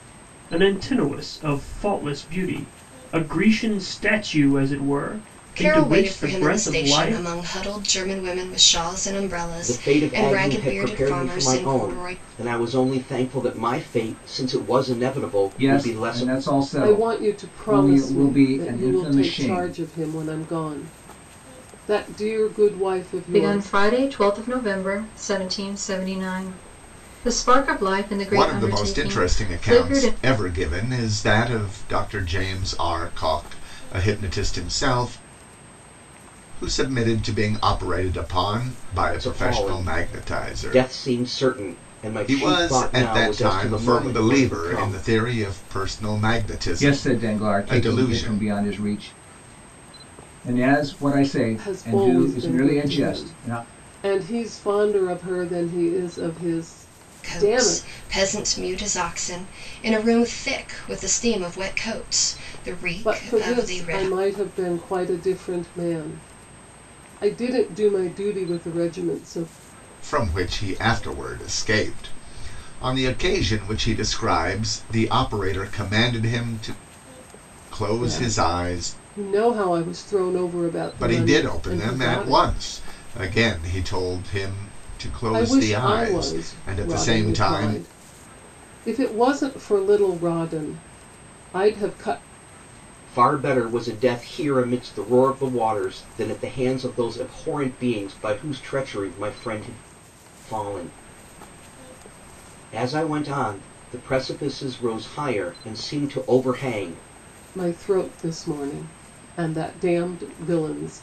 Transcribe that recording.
an Antinous of faultless beauty, a Grecian statue, as it were, Carol waited for him in the station among huddled German women with shawls and umbrellas, and ragged-bearded farmers in corduroy. And I was only thankful that my fate, since it was inevitable, would be less. And that's all settled. I want you to promise me that you will take charge of him when I'm gone. That dear good wife of yours. Begun Friday, 12th of November, 1779. The spark of life in the great undertaking. One of the most interesting accounts ever given is that of Dr. James R. Koch, a hypnotist himself, who submitted to being operated upon by a professional magnetizer. Death seemed certain, and my he was, at that time, a firm believer in the theory of personal magnetism. Yes, said Danglars, taking it from beyond his reach. And as what I say and do is merely a jest. And he's fonder of her than he is of his coats. Peasants mewed his oxen in a room thick with the steam of wet coats. The reek of the red. I might have been quite a different man. I didn't do my duty with the regiment, so... From which he afterward escaped. On the occasion which he describes, the operator commanded him to close his eyes. You know how I was thrown over about the But he did open them at once. Again, he told him to close the eyes, and at the same time... If it wasn't for little Rawdon, I'd have cut... Far better was a death here amidst the roar of the waters than at the hands of those abhorrent beings by whose treachery my friend had fallen. As I went on, the precipices rose higher and seemed to overhang my throat this morning, and that damned villain's